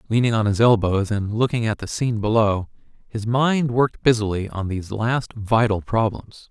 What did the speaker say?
Leaning on his elbows and looking at the scene below, his mind worked busily on these last vital problems.